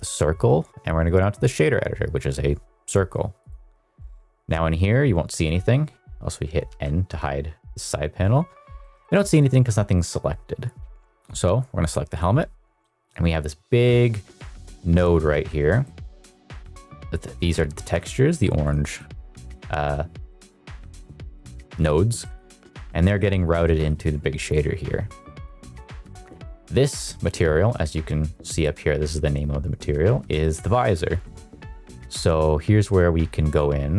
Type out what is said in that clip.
circle, and we're going to go down to the shader editor, which is a circle. Now in here, you won't see anything. Also, we hit N to hide the side panel. We don't see anything because nothing's selected. So we're going to select the helmet, and we have this big node right here. These are the textures, the orange nodes, and they're getting routed into the big shader here. This material, as you can see up here, this is the name of the material, is the visor. So here's where we can go in